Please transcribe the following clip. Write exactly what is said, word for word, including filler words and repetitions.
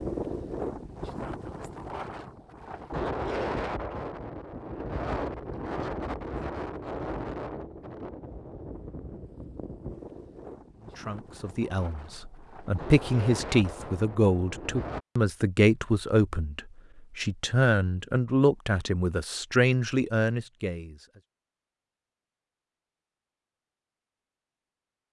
Trunks of the elms, and picking his teeth with a gold tooth. As the gate was opened, she turned and looked at him with a strangely earnest gaze.